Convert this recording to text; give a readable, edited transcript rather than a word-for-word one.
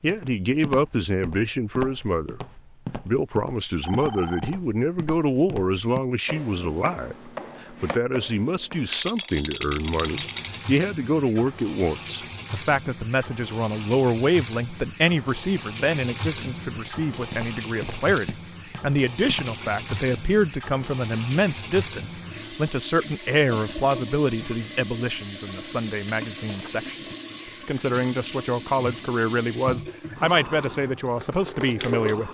Yet he gave up his ambition for his mother. Bill promised his mother that he would never go to war as long as she was alive, but that as he must do something to earn money, he had to go to work at once. The fact that the messages were on a lower wavelength than any receiver then in existence could receive with any degree of clarity, and the additional fact that they appeared to come from an immense distance, lent a certain air of plausibility to these ebullitions in the Sunday magazine section. Considering just what your college career really was, I might better say that you are supposed to be familiar with